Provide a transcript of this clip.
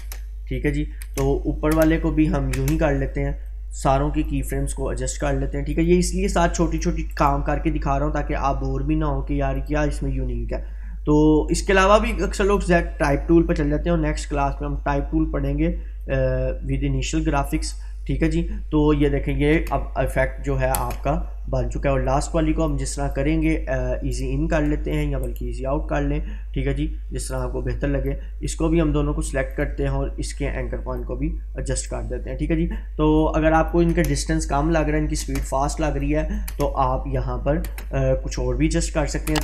ठीक है जी। तो ऊपर वाले को भी हम यूं ही कर लेते हैं, सारों की की फ्रेम्स को एडजस्ट कर लेते हैं। ठीक है, ये इसलिए साथ छोटी छोटी काम करके दिखा रहा हूँ ताकि आप बोर भी ना हो कि यार क्या इसमें यूनिक है। तो इसके अलावा भी अक्सर लोग टाइप टूल पर चल जाते हैं और नेक्स्ट क्लास में हम टाइप टूल पढ़ेंगे विद इनिशियल ग्राफिक्स। ठीक है जी। तो ये देखें, ये अब इफेक्ट जो है आपका बन चुका है और लास्ट वाली को हम जिस तरह करेंगे इजी इन कर लेते हैं या बल्कि इजी आउट कर लें। ठीक है जी, जिस तरह आपको बेहतर लगे। इसको भी हम दोनों को सिलेक्ट करते हैं और इसके एंकर पॉइंट को भी एडजस्ट कर देते हैं। ठीक है जी। तो अगर आपको इनका डिस्टेंस कम लग रहा है, इनकी स्पीड फास्ट लग रही है, तो आप यहाँ पर कुछ और भी एडजस्ट कर सकते हैं।